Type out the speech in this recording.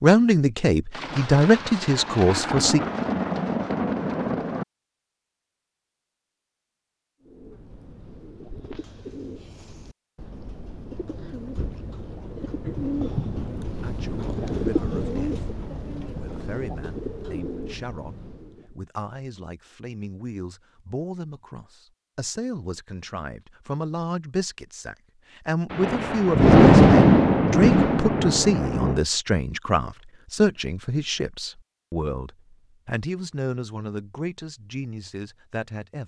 Rounding the cape, he directed his course for sea. River of Death, where a ferryman named Charon, with eyes like flaming wheels, bore them across. A sail was contrived from a large biscuit sack, and with a few of his best men, Drake put to sea on this strange craft, searching for his ship's world, and he was known as one of the greatest geniuses that had ever